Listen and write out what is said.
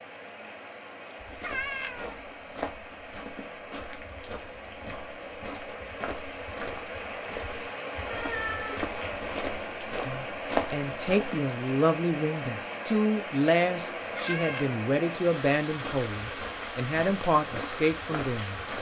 and take the unlovely ring back. 2 last she had been ready to abandon wholly, and had in part escaped from them,